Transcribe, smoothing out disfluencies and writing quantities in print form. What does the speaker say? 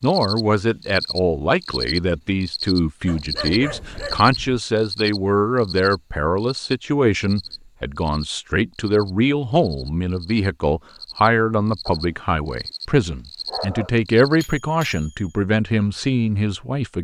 Nor was it at all likely that these two fugitives, conscious as they were of their perilous situation, had gone straight to their real home in a vehicle hired on the public highway, prison, and to take every precaution to prevent him seeing his wife again.